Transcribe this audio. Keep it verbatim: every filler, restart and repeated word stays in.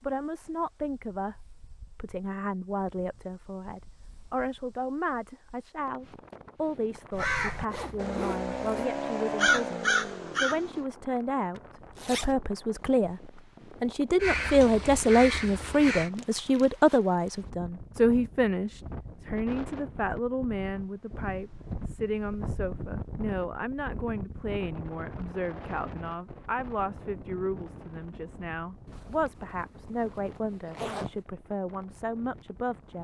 But I must not think of her, putting her hand wildly up to her forehead, or I shall go mad, I shall. All these thoughts had passed through her mind while yet she was in prison, so when she was turned out, her purpose was clear, and she did not feel her desolation of freedom as she would otherwise have done. So he finished, turning to the fat little man with the pipe, sitting on the sofa. "No, I'm not going to play anymore," observed Kalganov. "I've lost fifty rubles to them just now." It was perhaps no great wonder that she should prefer one so much above Joe.